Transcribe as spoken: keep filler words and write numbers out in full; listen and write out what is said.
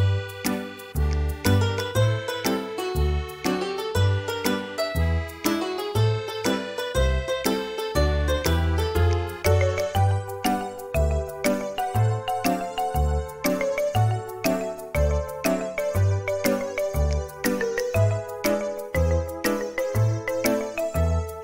(no speech)